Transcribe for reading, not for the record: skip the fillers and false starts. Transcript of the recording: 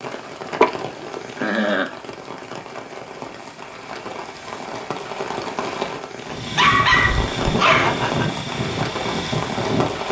(no speech)